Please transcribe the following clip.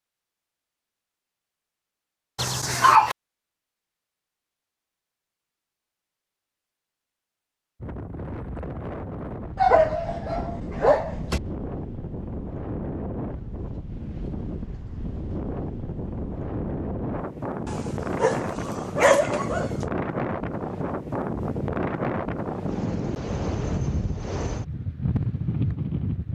(no speech)